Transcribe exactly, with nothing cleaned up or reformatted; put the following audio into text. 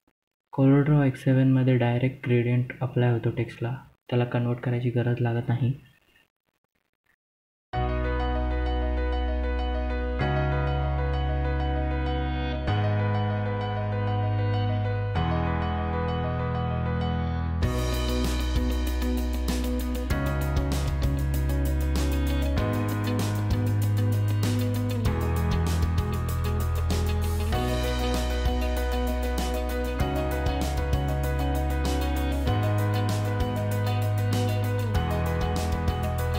कोलोरेड्रॉ x सेवनमध्ये direct gradient apply होतो टेक्स्टला, त्याला convert करायची गरज लागत नाही.